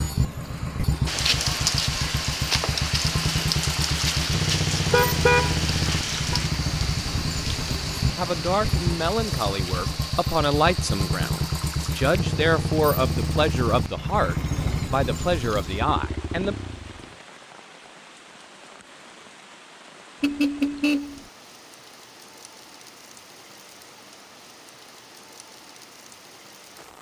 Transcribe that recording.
Have a dark and melancholy work upon a lightsome ground. Judge therefore of the pleasure of the heart by the pleasure of the eye, and the